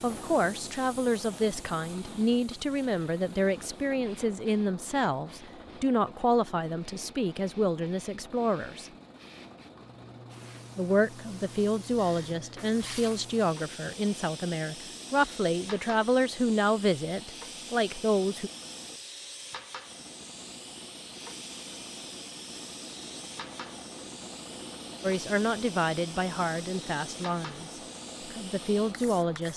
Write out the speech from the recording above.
Of course, travelers of this kind need to remember that their experiences in themselves do not qualify them to speak as wilderness explorers. The work of the field zoologist and field geographer in South America. Roughly, the travelers who now visit, like those who are not divided by hard and fast lines. The field zoologist